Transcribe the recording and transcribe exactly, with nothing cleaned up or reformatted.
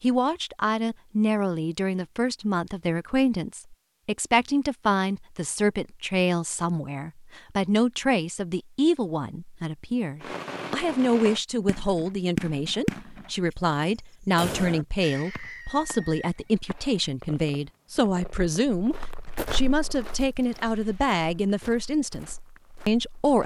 He watched Ida narrowly during the first month of their acquaintance, expecting to find the serpent trail somewhere, but no trace of the evil one had appeared. "I have no wish to withhold the information," she replied, now turning pale, possibly at the imputation conveyed. "So I presume she must have taken it out of the bag in the first instance, or